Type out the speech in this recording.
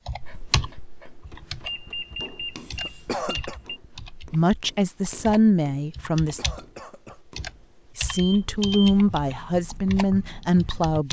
Much as the sun may from this seen to loom by husbandman and ploughboy.